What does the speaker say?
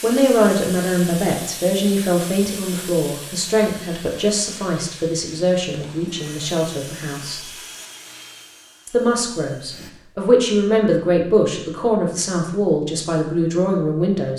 When they arrived at Madame Babette's, Virginie fell fainting on the floor. Her strength had but just sufficed for this exertion of reaching the shelter of the house. The musk rose, of which you remember the great bush at the corner of the south wall just by the blue drawing-room windows,